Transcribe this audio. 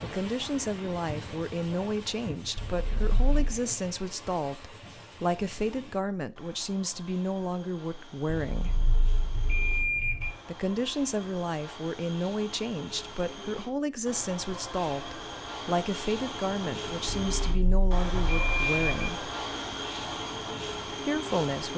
The conditions of her life were in no way changed, but her whole existence was stalled, like a faded garment which seems to be no longer worth wearing. The conditions of her life were in no way changed, but her whole existence was stalled, like a faded garment which seems to be no longer worth wearing. Fearfulness